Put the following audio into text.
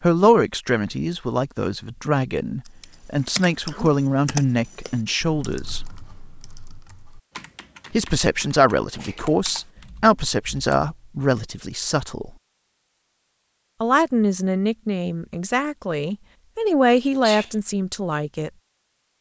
Her lower extremities were like those of a dragon, and snakes were coiling around her neck and shoulders. His perceptions are relatively coarse, our perceptions are relatively subtle. Aladdin isn't a nickname exactly. Anyway, he laughed and seemed to like it.